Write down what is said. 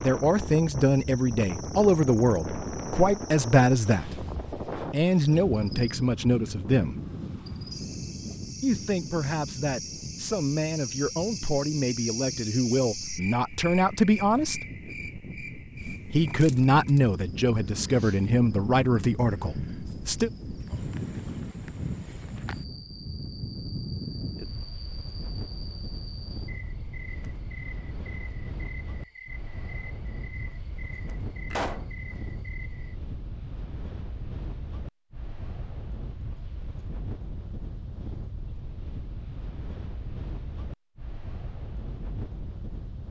There are things done every day, all over the world, quite as bad as that. And no one takes much notice of them. You think perhaps that some man of your own party may be elected who will not turn out to be honest? He could not know that Joe had discovered in him the writer of the article. Still,